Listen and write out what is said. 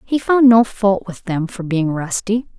He found no fault with them for being rusty.